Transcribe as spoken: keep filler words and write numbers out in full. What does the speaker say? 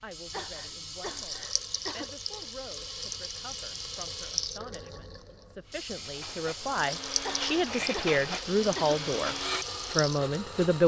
I will be ready in one moment." And before Rose could recover from her astonishment sufficiently to reply, she had disappeared through the hall door. For a moment, with a